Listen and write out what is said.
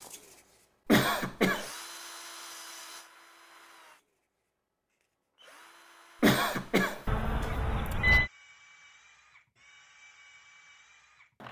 (no speech)